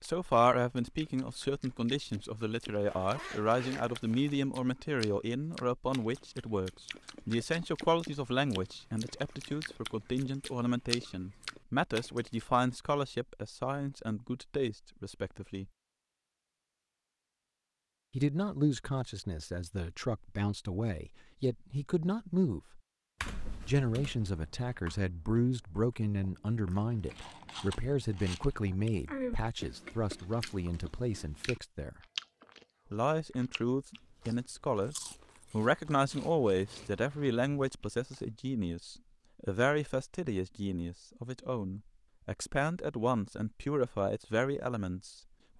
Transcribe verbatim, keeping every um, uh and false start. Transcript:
So far I have been speaking of certain conditions of the literary art arising out of the medium or material in or upon which it works, the essential qualities of language and its aptitude for contingent ornamentation, matters which define scholarship as science and good taste, respectively. He did not lose consciousness as the truck bounced away, yet he could not move. Generations of attackers had bruised, broken, and undermined it. Repairs had been quickly made, patches thrust roughly into place and fixed there. Lies in truth in its scholars, who, recognizing always that every language possesses a genius, a very fastidious genius of its own, expand at once and purify its very elements,